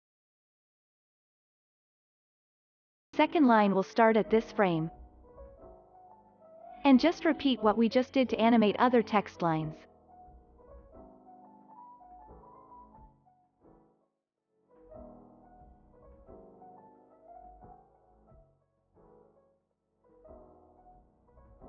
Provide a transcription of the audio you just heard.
Second line will start at this frame. And just repeat what we just did to animate other text lines.